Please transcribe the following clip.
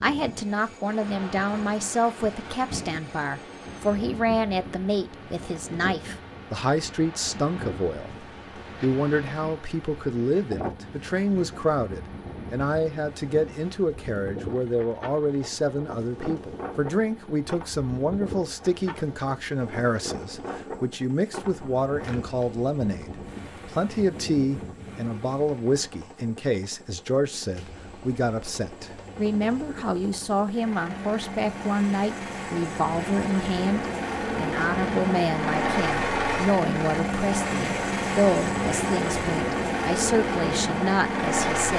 I had to knock one of them down myself with a capstan bar, for he ran at the mate with his knife. The high street stunk of oil. We wondered how people could live in it. The train was crowded, and I had to get into a carriage where there were already 7 other people. For drink, we took some wonderful sticky concoction of Harris's, which you mixed with water and called lemonade, plenty of tea, and a bottle of whiskey, in case, as George said, we got upset. Remember how you saw him on horseback one night, revolver in hand? An honorable man like him, knowing what oppressed me, though, as things went, I certainly should not, as he said,